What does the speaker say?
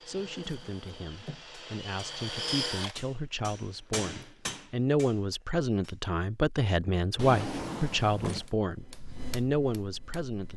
So she took them to him, and asked him to keep them till her child was born. And no one was present at the time but the headman's wife. Her child was born, and no one was present at the